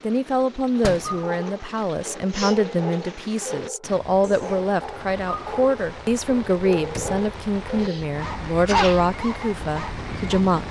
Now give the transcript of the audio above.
Then he fell upon those who were in the palace, and pounded them into pieces, till all that were left cried out, "Quarter!" These from Garib, son of King Kundamir, lord of Iraq and Kufa, to Jamaat,